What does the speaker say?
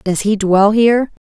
Does he dwell here?